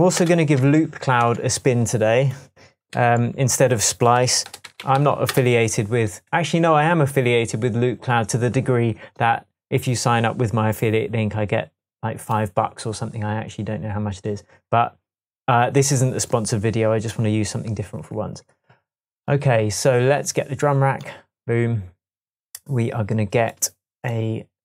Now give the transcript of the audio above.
I'm also going to give Loop Cloud a spin today instead of Splice. I'm not affiliated with, actually no, I am affiliated with Loop Cloud to the degree that if you sign up with my affiliate link, I get like $5 or something. I actually don't know how much it is, but this isn't a sponsored video. I just want to use something different for once. Okay, so let's get the drum rack. Boom. We are going to get a